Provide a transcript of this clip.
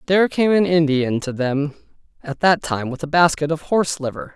There came an Indian to them at that time with a basket of horse liver.